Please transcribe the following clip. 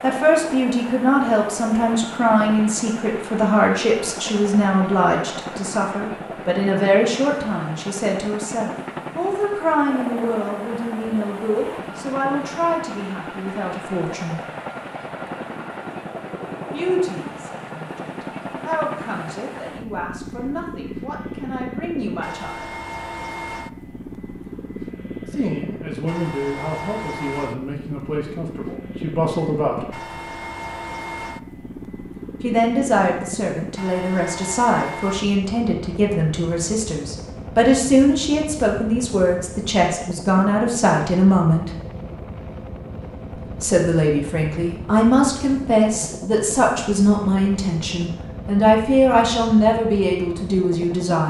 At first Beauty could not help sometimes crying in secret for the hardships she was now obliged to suffer, but in a very short time she said to herself, "All the crying in the world will do me no good, so I will try to be happy without a fortune." "Beauty," said Mordred, "how comes it that you ask for nothing? What can I bring you, my child?" Seeing, as women do, how helpless he was in making the place comfortable, she bustled about. She then desired the servant to lay the rest aside, for she intended to give them to her sisters. But as soon as she had spoken these words, the chest was gone out of sight in a moment. Said the lady frankly, "I must confess that such was not my intention, and I fear I shall never be able to do as you desire.